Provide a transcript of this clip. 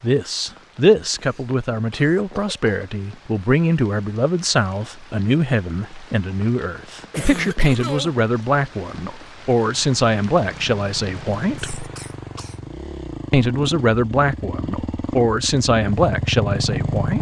This, coupled with our material prosperity, will bring into our beloved South a new heaven and a new earth. The picture painted was a rather black one, or since I am black, shall I say white? Painted was a rather black one, or since I am black, shall I say white?